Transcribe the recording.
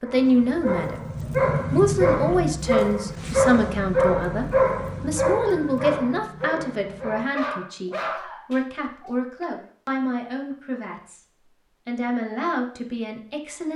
But then you know, madam, muslin always turns to some account or other. Miss Moreland will get enough out of it for a handkerchief, or a cap, or a cloak. Buy my own cravats, and am allowed to be an excellent